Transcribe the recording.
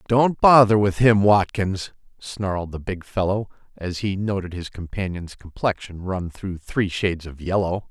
"Don't bother with him, Watkins," snarled the big fellow, as he noted his companion's complexion run through 3 shades of yellow.